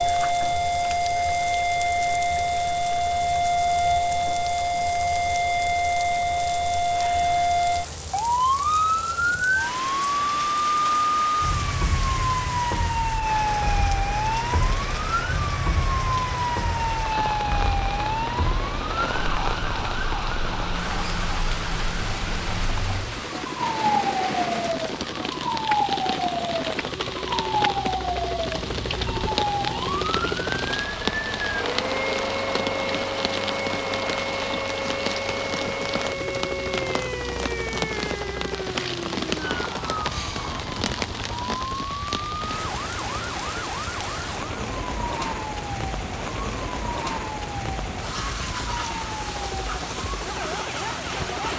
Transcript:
(no speech)